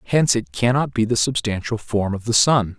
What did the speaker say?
Hence it cannot be the substantial form of the Son.